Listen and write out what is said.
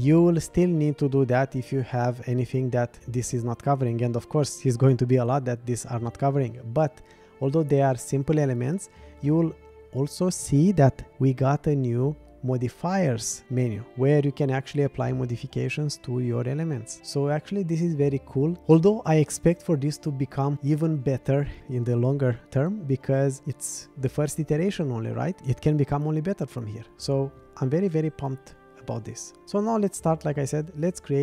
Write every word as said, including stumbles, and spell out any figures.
You will still need to do that if you have anything that this is not covering, and of course it's going to be a lot that these are not covering. But although they are simple elements, you will also see that we got a new modifiers menu where you can actually apply modifications to your elements. So actually this is very cool, although I expect for this to become even better in the longer term, because it's the first iteration only, right? It can become only better from here. So I'm very very pumped about this. So now let's start. Like I said, let's create